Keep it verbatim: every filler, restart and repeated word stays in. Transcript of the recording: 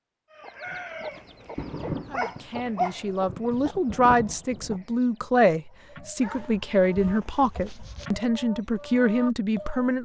The kind of candy she loved were little dried sticks of blue clay, secretly carried in her pocket, intention to procure him to be permanently